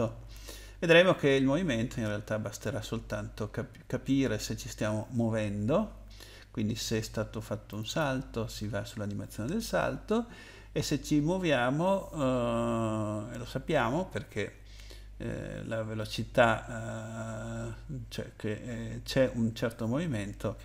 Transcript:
vedremo che il movimento in realtà basterà soltanto capire se ci stiamo muovendo, quindi se è stato fatto un salto si va sull'animazione del salto, e se ci muoviamo, lo sappiamo perché la velocità, cioè che c'è un certo movimento,